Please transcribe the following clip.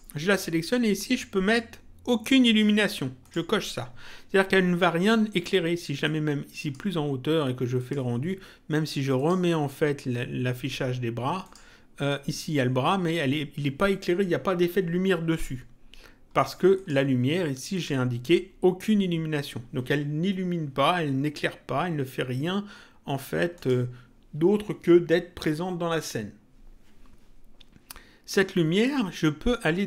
Je la sélectionne et ici, je peux mettre aucune illumination. Je coche ça. C'est-à-dire qu'elle ne va rien éclairer. Si je la mets même ici plus en hauteur et que je fais le rendu, même si je remets en fait l'affichage des bras, ici il y a le bras, mais il n'est pas éclairé, il n'y a pas d'effet de lumière dessus. Parce que la lumière, ici j'ai indiqué aucune illumination. Donc elle n'illumine pas, elle n'éclaire pas, elle ne fait rien en fait d'autre que d'être présente dans la scène. Cette lumière, je peux aller